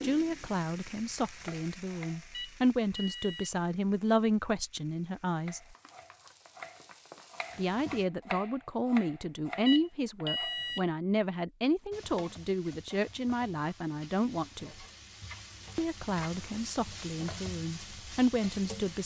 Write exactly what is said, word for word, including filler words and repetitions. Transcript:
Julia Cloud came softly into the room, and went and stood beside him with loving question in her eyes. "The idea that God would call me to do any of His work when I never had anything at all to do with the church in my life, and I don't want to." Julia Cloud came softly into the room, and went and stood beside